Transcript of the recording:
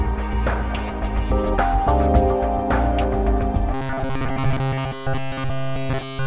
(no speech)